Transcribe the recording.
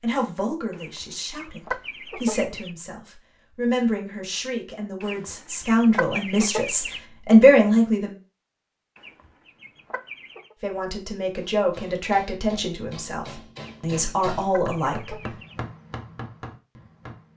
And how vulgarly she shouted, he said to himself, remembering her shriek and the words scoundrel and mistress, and bearing likely the... Fay wanted to make a joke and attract attention to himself. These are all alike.